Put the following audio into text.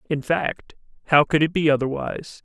In fact, how could it be otherwise?